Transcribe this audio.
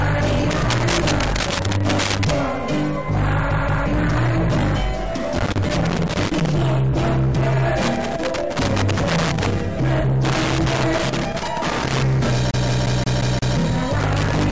(no speech)